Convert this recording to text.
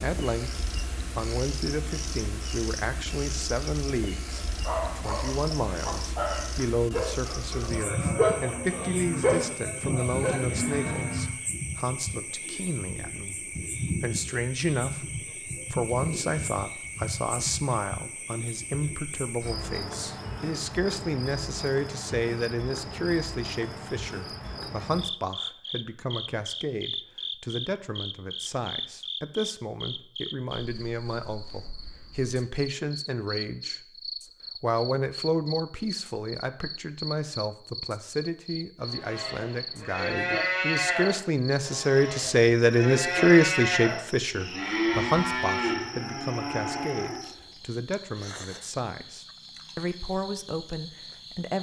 At length, on Wednesday the 15th, we were actually 7 leagues, 21 miles, below the surface of the earth, and 50 leagues distant from the mountain of Snæfellsnes. Hans looked keenly at me, and strange enough, for once I thought I saw a smile on his imperturbable face. It is scarcely necessary to say that in this curiously shaped fissure, the Hansbach had become a cascade, to the detriment of its size. At this moment, it reminded me of my uncle, his impatience and rage, while when it flowed more peacefully, I pictured to myself the placidity of the Icelandic guide. It is scarcely necessary to say that in this curiously shaped fissure, the Hansbach had become a cascade, to the detriment of its size. Every pore was open, and